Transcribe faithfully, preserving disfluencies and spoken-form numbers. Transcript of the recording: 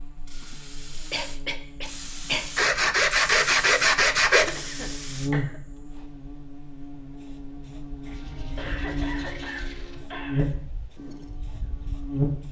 (no speech)